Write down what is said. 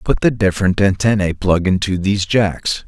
Put the different antennae plug into these jacks.